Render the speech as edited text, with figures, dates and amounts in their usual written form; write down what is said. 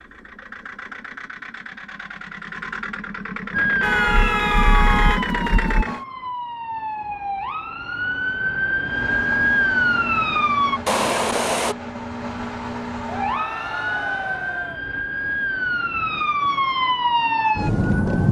(no speech)